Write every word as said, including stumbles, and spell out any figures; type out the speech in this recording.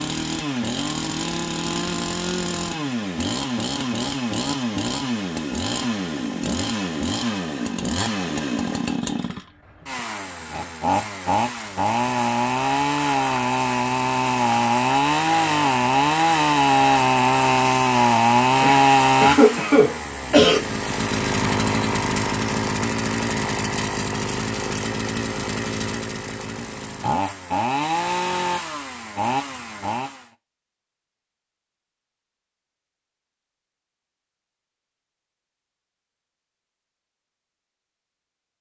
(no speech)